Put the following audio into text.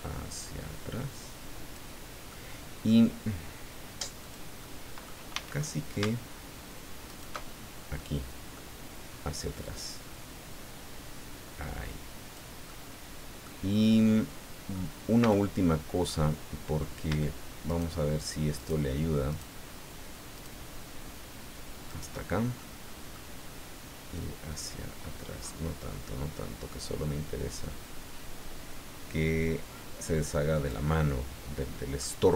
hacia atrás y casi que aquí hacia atrás. Ahí. Y una última cosa, porque vamos a ver si esto le ayuda. Hasta acá y hacia atrás. No tanto, que solo me interesa que se deshaga de la mano, del estorbo